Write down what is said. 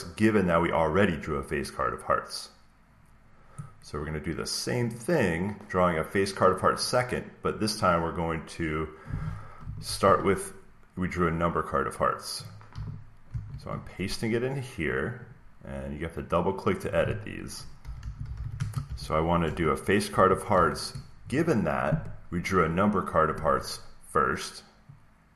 given that we already drew a face card of hearts. So we're going to do the same thing, drawing a face card of hearts second, but this time we're going to start with, we drew a number card of hearts. So I'm pasting it in here, and you have to double click to edit these. So I want to do a face card of hearts, given that we drew a number card of hearts first.